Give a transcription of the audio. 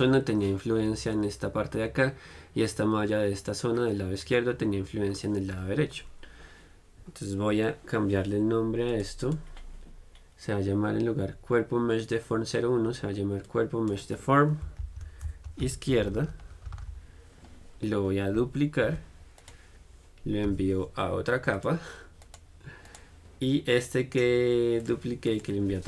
zona tenía influencia en esta parte de acá y esta malla de esta zona del lado izquierdo tenía influencia en el lado derecho. Entonces voy a cambiarle el nombre a esto. Se va a llamar, en lugar cuerpo mesh deform 01, se va a llamar cuerpo mesh deform izquierda. Lo voy a duplicar, lo envío a otra capa y este que dupliqué y que le envié a